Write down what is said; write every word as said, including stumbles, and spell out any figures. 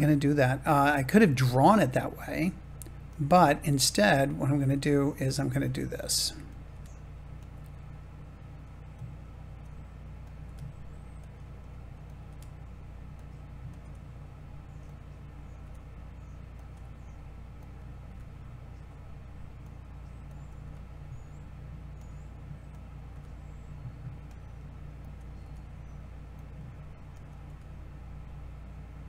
I'm going to do that. Uh, I could have drawn it that way, but instead what I'm going to do is I'm going to do this.